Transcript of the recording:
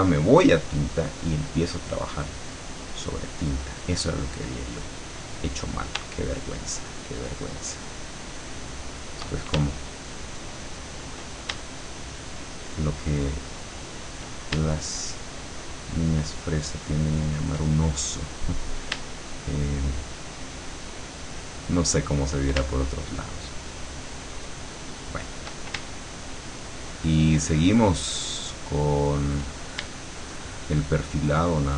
Me voy a tinta y empiezo a trabajar sobre tinta. Eso era lo que había yo hecho mal. Qué vergüenza, qué vergüenza. Esto es como lo que las niñas fresa tienden a llamar un oso. No sé cómo se dirá por otros lados. Bueno, y seguimos con el perfilado nada